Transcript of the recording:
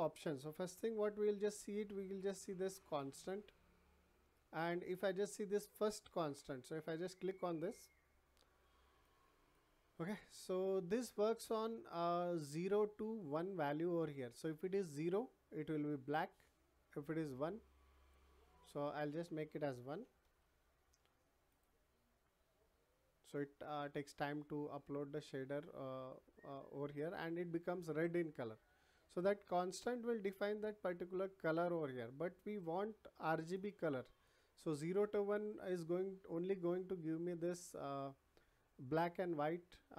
options. So first thing what we will just see it, we will just see this constant, and if I just see this first constant, so if I just click on this, okay, so this works on 0 to 1 value over here. So if it is 0, it will be black. If it is 1, so I'll just make it as 1. So it takes time to upload the shader over here, and it becomes red in color. So that constant will define that particular color over here, but we want RGB color. So 0 to 1 is only going to give me this black and white